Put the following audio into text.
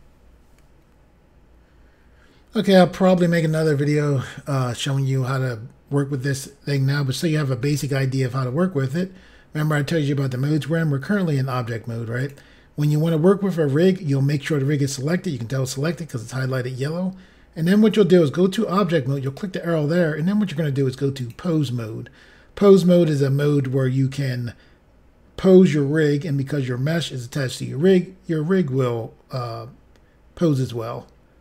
Okay, I'll probably make another video showing you how to work with this thing now, but so you have a basic idea of how to work with it. Remember I told you about the modes we're in? We're currently in object mode, right? When you want to work with a rig, you'll make sure the rig is selected. You can tell it's selected because it's highlighted yellow. And then what you'll do is go to object mode. You'll click the arrow there, and then what you're going to do is go to pose mode. Pose mode is a mode where you can pose your rig, and because your mesh is attached to your rig will pose as well.